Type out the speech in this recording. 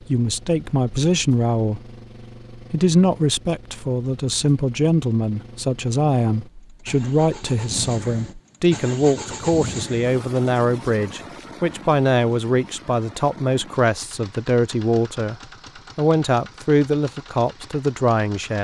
You mistake my position, Raoul. It is not respectful that a simple gentleman, such as I am, should write to his sovereign." Deacon walked cautiously over the narrow bridge, which by now was reached by the topmost crests of the dirty water, and went up through the little copse to the drying shed.